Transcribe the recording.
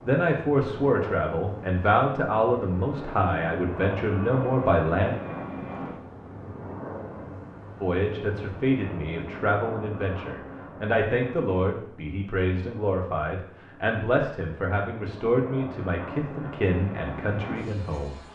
Then I forswore travel, and vowed to Allah the Most High I would venture no more by land. Voyage had surfeited me of travel and adventure, and I thanked the Lord, be he praised and glorified, and blessed him for having restored me to my kith and kin and country and home.